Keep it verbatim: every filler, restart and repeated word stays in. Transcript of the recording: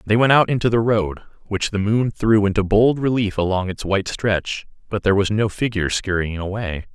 They went out into the road, which the moon threw into bold relief along its white stretch, but there was no figure scurrying away.